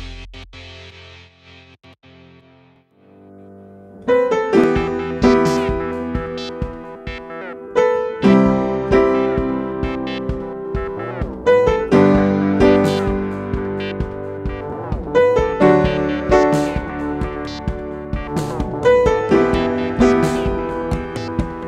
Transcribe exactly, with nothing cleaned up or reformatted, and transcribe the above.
(no speech)